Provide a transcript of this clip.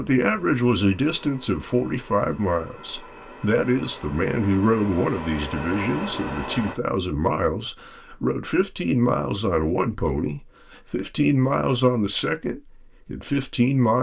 The average was a distance of 45 miles. That is, the man who rode one of these divisions of the 2,000 miles rode 15 miles on one pony, 15 miles on the second, and 15 miles